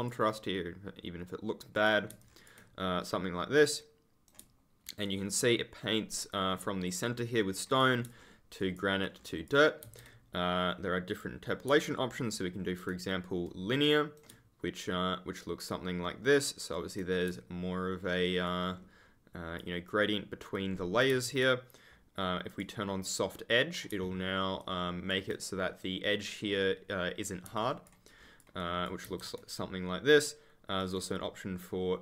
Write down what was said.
contrast here, even if it looks bad, something like this. And you can see it paints from the center here with stone to granite to dirt. There are different interpolation options, so we can do, for example, linear, which looks something like this. So obviously there's more of a gradient between the layers here. If we turn on soft edge, it'll now make it so that the edge here isn't hard, which looks like something like this. There's also an option for